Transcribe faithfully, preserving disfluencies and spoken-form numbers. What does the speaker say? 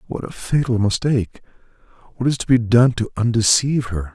What a fatal mistake! What is to be done to undeceive her?